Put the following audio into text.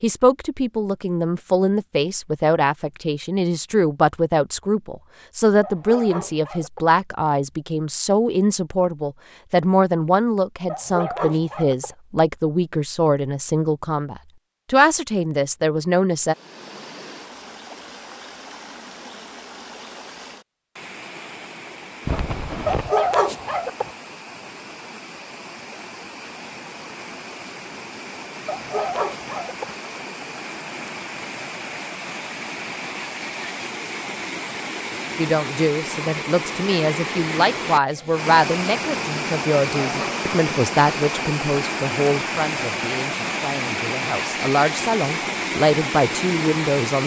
He spoke to people looking them full in the face without affectation, it is true, but without scruple, so that the brilliancy of his black eyes became so insupportable that more than one look had sunk beneath his, like the weaker sword in a single combat. To ascertain this, there was no necessity. You don't do, so that it looks to me as if you likewise were rather negligent of your duty. The apartment was that which composed the whole front of the ancient triangular house, a large salon, lighted by 2 windows on